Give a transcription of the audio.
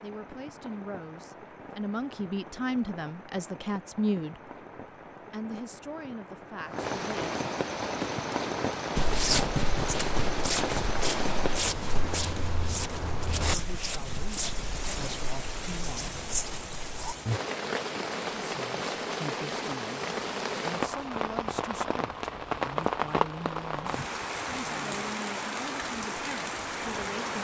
They were placed in rows, and a monkey beat time to them as the cats mewed. And the historian of the facts relates and some loves to sport, and while in the land, and so when he was beginning to become the parent, he related